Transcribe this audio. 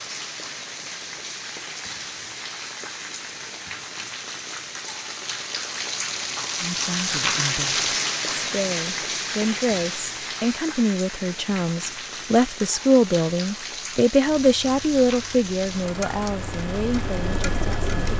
Day, when Grace, in company with her chums, left the school building, they beheld the shabby little figure of Mabel Allison waiting for them just outside the